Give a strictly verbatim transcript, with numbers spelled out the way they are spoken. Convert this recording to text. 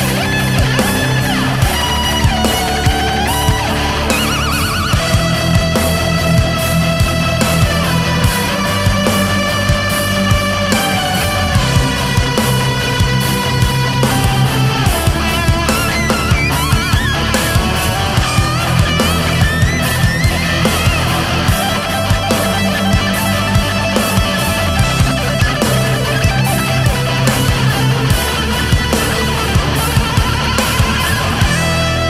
(no speech)